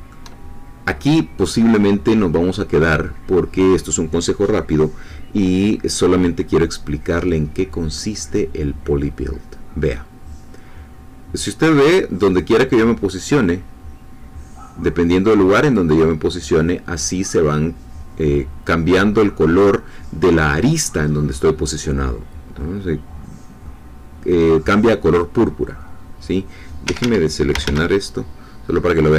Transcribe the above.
Aquí posiblemente nos vamos a quedar porque esto es un consejo rápido y solamente quiero explicarle en qué consiste el polybuild. Vea, si usted ve, donde quiera que yo me posicione, dependiendo del lugar en donde yo me posicione, así se van cambiando el color de la arista en donde estoy posicionado. Entonces, cambia a color púrpura, ¿sí? Déjenme deseleccionar esto solo para que lo vean.